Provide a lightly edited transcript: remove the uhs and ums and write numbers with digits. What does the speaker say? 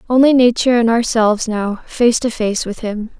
Only nature and ourselves now, face to face with him.